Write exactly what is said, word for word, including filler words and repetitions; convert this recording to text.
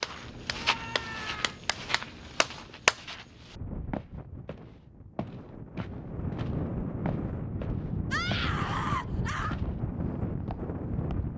(no speech)